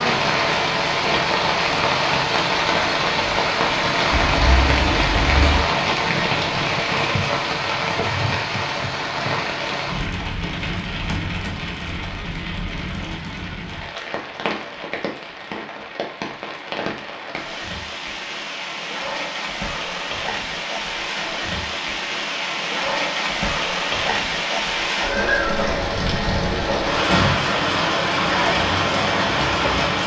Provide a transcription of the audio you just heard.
(no speech)